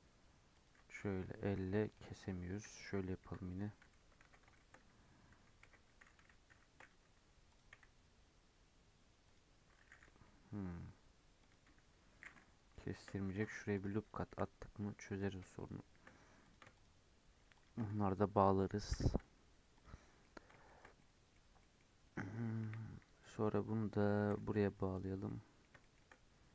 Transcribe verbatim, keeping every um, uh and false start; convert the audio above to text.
Şöyle elle kesemiyoruz. Şöyle yapalım yine. Hmm. Kestirmeyecek. Şuraya bir loop kat attık mı çözeriz sorunu. Bunları da bağlarız. Sonra bunu da buraya bağlayalım.